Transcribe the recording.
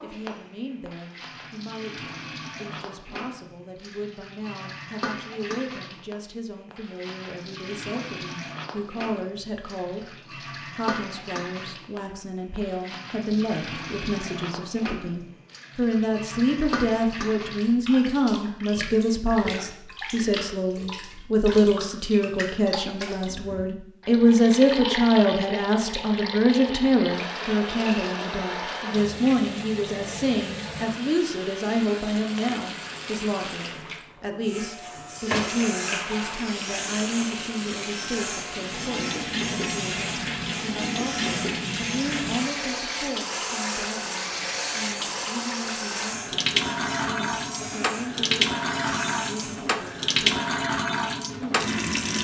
If he had remained there, it was just possible that he would by now have actually awakened just his own familiar everyday self again. 2 callers had called. Hawkins' flowers, waxen and pale, had been left with messages of sympathy. For in that sleep of death where dreams may come must give us pause, he said slowly, with a little satirical catch on the last word. It was as if a child had asked on the verge of terror for a candle in the dark. This morning he was as sane, as lucid as I hope I am now, his locker. At least, it was a dream of this time that idling between the other states of close quarters of the dream. And I also knew almost as a cold from the garden, and even as we walked through the